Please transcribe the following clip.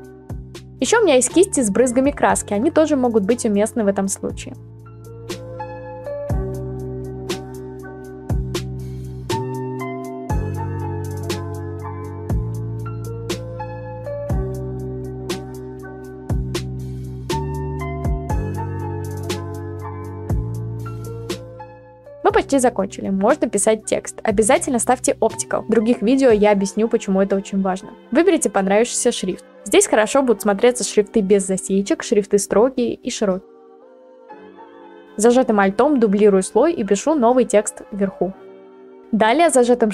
Еще у меня есть кисти с брызгами краски, они тоже могут быть уместны в этом случае. Мы почти закончили, можно писать текст. Обязательно ставьте Optical. В других видео я объясню, почему это очень важно. Выберите понравившийся шрифт. Здесь хорошо будут смотреться шрифты без засечек, шрифты строгие и широкие. Зажатым альтом дублирую слой и пишу новый текст вверху. Далее зажатым